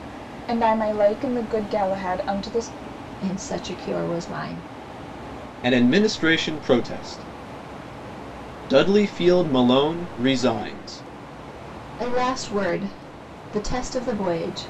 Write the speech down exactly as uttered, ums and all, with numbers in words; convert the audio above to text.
And I may liken the good Galahad unto this, and such a cure was mine. An administration protest. Dudley Field Malone resigns. A last word. The test of the voyage.